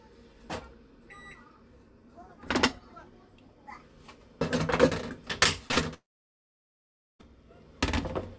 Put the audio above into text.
(no speech)